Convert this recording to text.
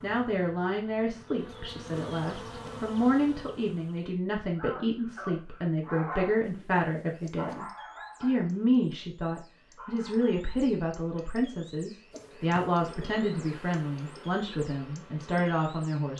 Now they are lying there asleep, she said at last. From morning till evening they do nothing but eat and sleep, and they grow bigger and fatter every day. Dear me, she thought, it is really a pity about the little princesses. The outlaws pretended to be friendly, lunched with him, and started off on their horses.